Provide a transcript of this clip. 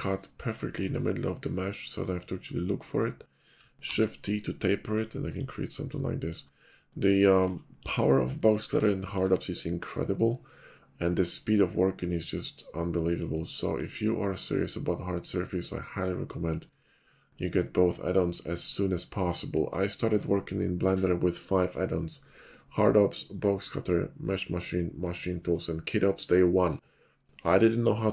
caught perfectly in the middle of the mesh, so I have to actually look for it. Shift T to taper it, and I can create something like this. The power of Boxcutter in Hardups is incredible, and the speed of working is just unbelievable. So if you are serious about hard surface, I highly recommend you get both add-ons as soon as possible. I started working in Blender with 5 add-ons: Hardups, Boxcutter, Mesh Machine, Machine Tools, and KitOps day 1. I didn't know how